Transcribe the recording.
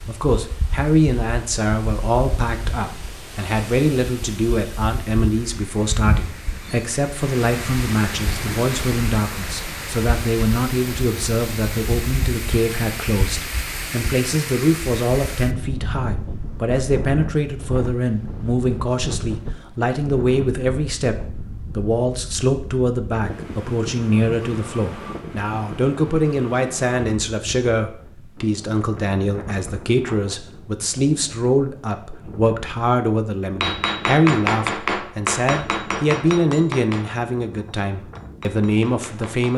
Of course, Harry and Aunt Sarah were all packed up and had very little to do at Aunt Emily's before starting. Except for the light from the matches, the boys were in darkness, so that they were not able to observe that the opening to the cave had closed. In places the roof was all of 10 feet high, but as they penetrated further in, moving cautiously, lighting the way with every step, the walls sloped toward the back, approaching nearer to the floor. "Now, don't go putting in white sand instead of sugar," teased Uncle Daniel as the caterers, with sleeves rolled up, worked hard over the lemonade. Harry laughed and said he had been an Indian and having a good time. If the name of the famous